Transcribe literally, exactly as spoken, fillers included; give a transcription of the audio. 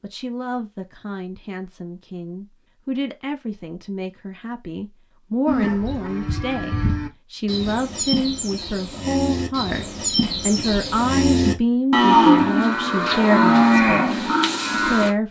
But she loved the kind, handsome king, who did everything to make her happy, more and more each day. She loved him with her whole heart, and her eyes beamed with a love she dared not speak. Where,